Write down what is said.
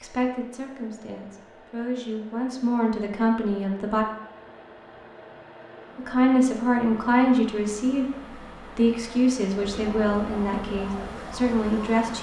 Expected circumstance throws you once more into the company of the body. What kindness of heart inclines you to receive the excuses which they will, in that case, certainly address to